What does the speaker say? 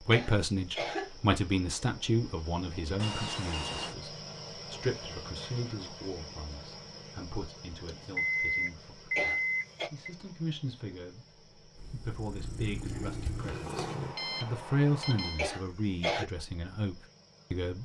Great personage might have been the statue of one of his own princely ancestors, stripped for Crusaders' war crimes and put into an ill-fitting frock. The assistant commissioner's figure before this big rusty presence had the frail slenderness of a reed addressing an oak.